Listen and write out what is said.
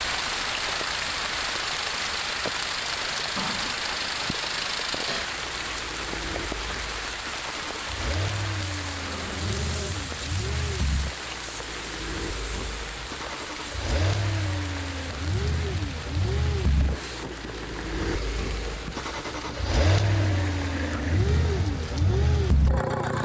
(no speech)